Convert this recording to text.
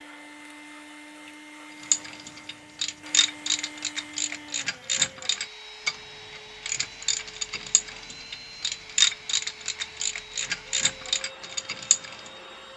(no speech)